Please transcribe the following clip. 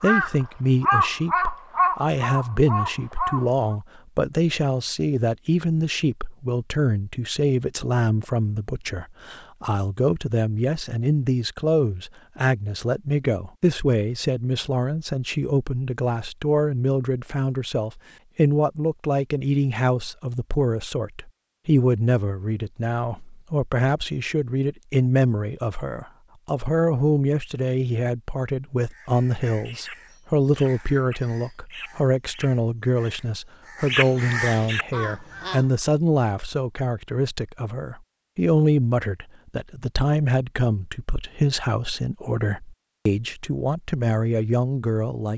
They think me a sheep. I have been a sheep too long, but they shall see that even the sheep will turn to save its lamb from the butcher. I'll go to them, yes, and in these clothes. Agnes, let me go." "This way," said Miss Lawrence, and she opened a glass door, and Mildred found herself in what looked like an eating house of the poorest sort. He would never read it now, or perhaps he should read it in memory of her whom yesterday he had parted with on the hills. Her little Puritan look, her external girlishness, her golden brown hair, and the sudden laugh so characteristic of her. He only muttered that the time had come to put his house in order. Age to want to marry a young girl like